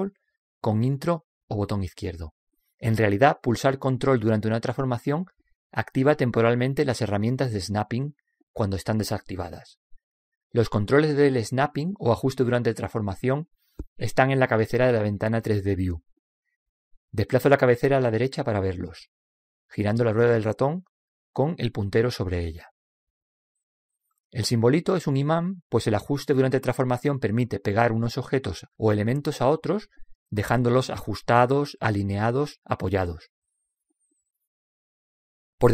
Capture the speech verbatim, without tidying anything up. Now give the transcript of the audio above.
con intro o botón izquierdo. En realidad, pulsar control durante una transformación activa temporalmente las herramientas de snapping cuando están desactivadas. Los controles del snapping o ajuste durante transformación están en la cabecera de la ventana tres D View. Desplazo la cabecera a la derecha para verlos, girando la rueda del ratón con el puntero sobre ella. El simbolito es un imán, pues el ajuste durante transformación permite pegar unos objetos o elementos a otros, dejándolos ajustados, alineados, apoyados.